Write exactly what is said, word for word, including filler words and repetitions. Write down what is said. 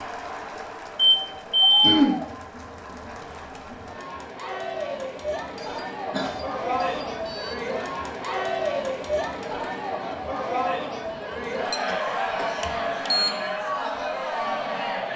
(no speech)